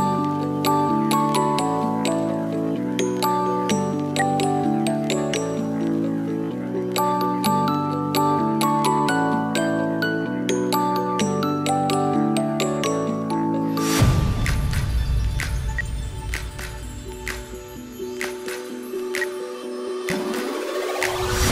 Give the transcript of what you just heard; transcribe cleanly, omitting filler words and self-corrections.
(no speech)